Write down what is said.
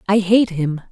I hate him.